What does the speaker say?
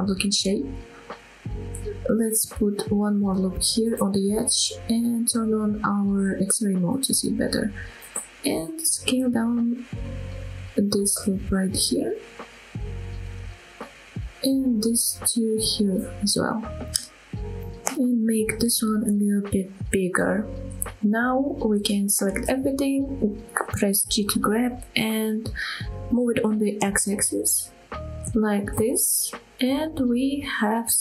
looking shape. Let's put one more loop here on the edge and turn on our X-ray mode to see it better. And scale down this loop right here. And this two here as well. And make this one a little bit bigger. Now we can select everything, press G to grab and move it on the x-axis like this, and we have